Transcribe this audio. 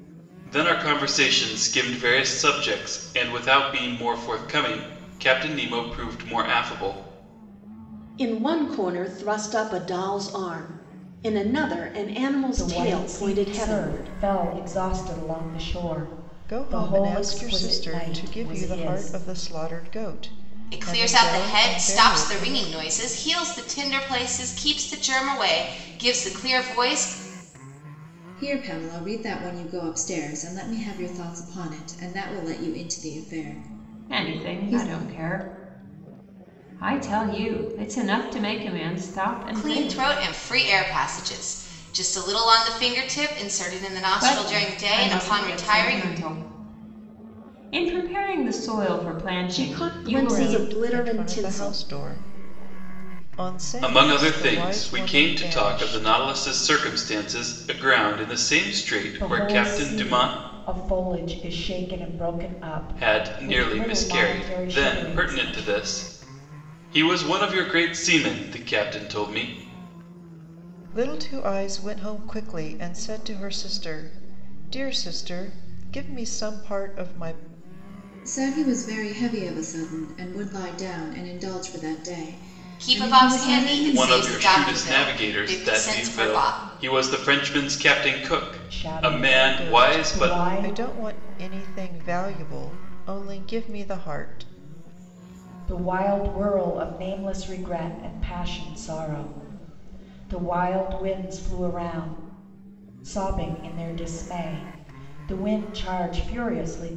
Then our conversation skimmed various subjects, and without being more forthcoming, Captain Nemo proved more affable. In one corner thrust up a doll's arm. In another, an animal's tail pointed heavenward. Fell exhausted along the shore. Go home and ask your sister to give you the heart of the slaughtered goat. It clears out the head, stops the ringing noises, heals the tender places, keeps the germ away, gives the clear voice. Here, Pamela, read that when you go upstairs, and let me have your thoughts upon it, and that will let you into the affair. Anything, I don't care. I tell you, it's enough to make a man stop and clean throat and free air passages. Just a little on the fingertip, inserted in the nostril during the day, and upon retiring. In preparing the soil for planting, you glimpses of glitter and tinsel. Among other things, we came to talk of the Nautilus's circumstances aground in the same strait where Captain Dumont of foliage is shaken and broken up, had nearly miscarried. Then, pertinent to this, he was one of your great seamen, the captain told me. Little Two Eyes went home quickly and said to her sister, "Dear sister, give me some part of my..." Said he was very heavy of a sudden, and would lie down and indulge for that day. Keep a box handy. One of your shrewdest navigators, that Villeville. He was the Frenchman's Captain Cook, a man wise but... I don't want anything valuable, only give me the heart. The wild whirl of nameless regret and passion sorrow. The wild winds flew around, sobbing in their dismay. The wind charged furiously